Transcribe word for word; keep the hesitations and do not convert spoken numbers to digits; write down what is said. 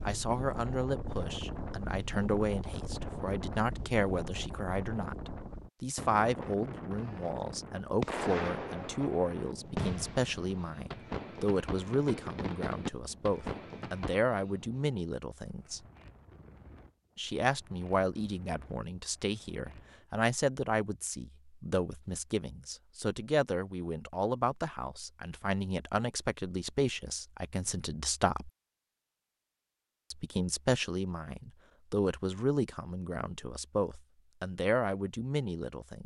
I saw her under lip push, and I turned away in haste, for I did not care whether she cried or not. These five old room walls, an oak floor, and two oriels became specially mine, though it was really common ground to us both, and there I would do many little things. She asked me while eating that morning to stay here, and I said that I would see, though with misgivings. So together we went all about the house, and finding it unexpectedly spacious, I consented to stop. It became specially mine, though it was really common ground to us both, and there I would do many little things.